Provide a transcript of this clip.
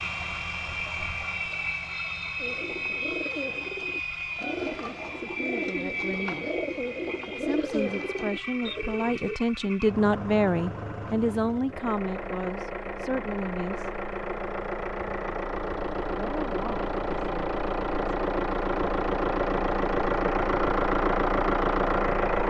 Simpson's expression of polite attention did not vary, and his only comment was, "Certainly, miss."